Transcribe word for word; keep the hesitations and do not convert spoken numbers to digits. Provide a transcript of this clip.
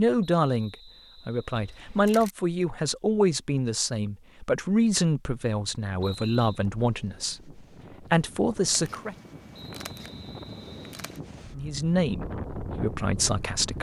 "No, darling," I replied. "My love for you has always been the same, but reason prevails now over love and wantonness. And for the secret in his name," he replied sarcastically.